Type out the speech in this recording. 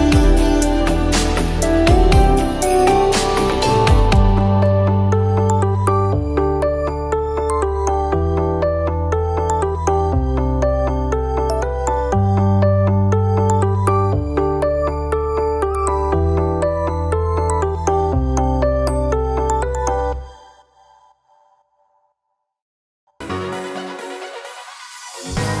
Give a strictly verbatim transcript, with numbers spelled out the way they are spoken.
(no speech)